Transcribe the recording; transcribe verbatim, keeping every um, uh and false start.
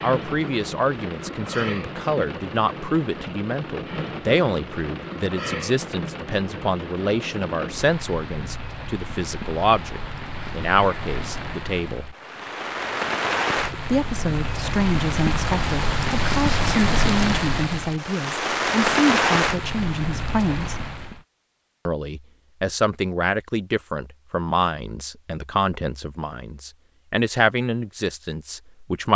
Our previous arguments concerning color did not prove it to be mental. They only proved that its existence depends upon the relation of our sense organs to the physical object, in our case, the table. The episode, strange as unexpected, had caused some disarrangement in his ideas, and seemed to cause a change in his plans. Generally, as something radically different from minds and the contents of minds, and as having an existence which might